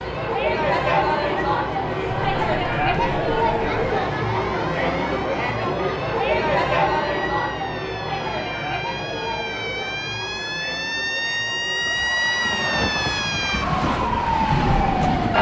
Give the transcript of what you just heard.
(no speech)